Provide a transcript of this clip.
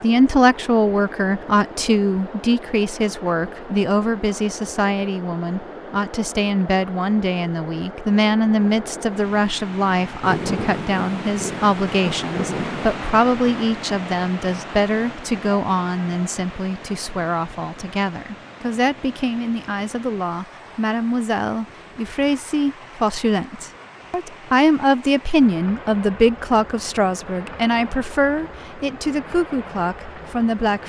The intellectual worker ought to decrease his work. The overbusy society woman ought to stay in bed one day in the week. The man in the midst of the rush of life ought to cut down his obligations, but probably each of them does better to go on than simply to swear off altogether. Cosette became, in the eyes of the law, Mademoiselle Euphrasie Fauchelevent. I am of the opinion of the big clock of Strasbourg, and I prefer it to the cuckoo clock from the Black